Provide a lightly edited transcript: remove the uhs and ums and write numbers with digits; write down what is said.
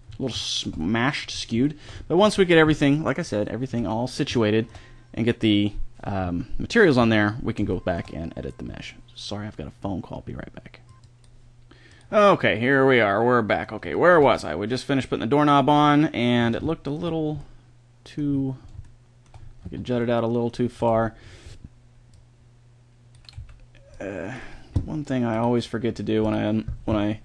a little smashed, skewed. But once we get everything, like I said, everything all situated and get the materials on there, we can go back and edit the mesh. Sorry, I've got a phone call. Be right back. Okay, here we are. We're back. Okay, where was I? We just finished putting the doorknob on, and it looked a little too... like it jutted out a little too far. One thing I always forget to do when I